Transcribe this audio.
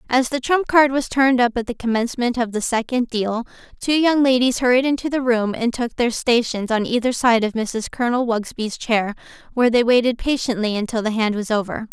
As the trump card was turned up at the commencement of the second deal, 2 young ladies hurried into the room and took their stations on either side of Mrs. Colonel Wugsby's chair, where they waited patiently until the hand was over.